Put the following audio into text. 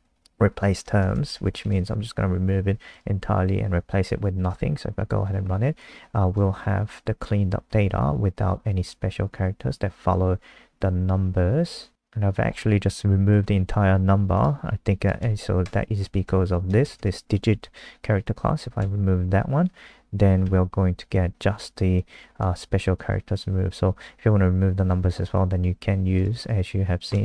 replace terms, which means I'm just going to remove it entirely and replace it with nothing. So if I go ahead and run it, we'll have the cleaned up data without any special characters that follow the numbers. And I've actually just removed the entire number. I think so that is because of this digit character class. If I remove that one, then we're going to get just the special characters removed. So if you want to remove the numbers as well, then you can use, as you have seen,